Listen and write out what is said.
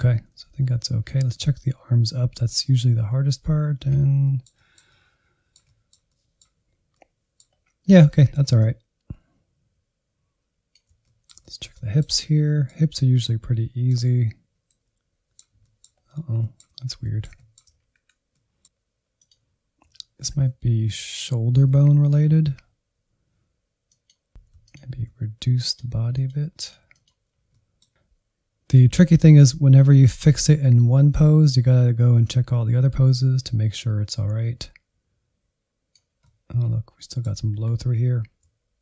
Okay, so I think that's okay. Let's check the arms up. That's usually the hardest part. And yeah, okay, that's all right. Let's check the hips here. Hips are usually pretty easy. Uh-oh, that's weird. This might be shoulder bone related. Maybe reduce the body a bit. The tricky thing is whenever you fix it in one pose, you gotta go and check all the other poses to make sure it's all right. Oh look, we still got some blow through here.